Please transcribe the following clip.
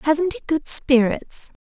Hasn't he good spirits?